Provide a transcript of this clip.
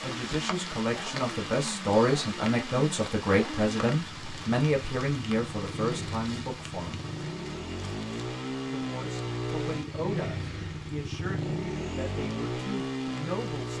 A judicious collection of the best stories and anecdotes of the great president, many appearing here for the first time in book form. Opened Oda. He assured me that they were two noble